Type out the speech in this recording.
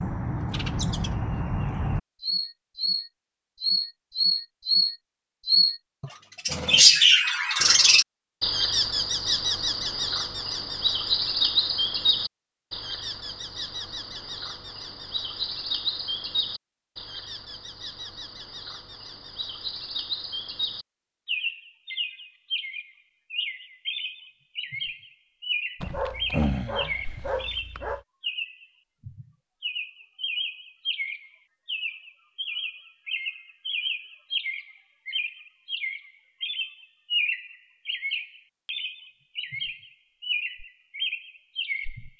(no speech)